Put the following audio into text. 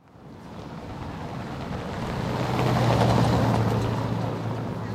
(no speech)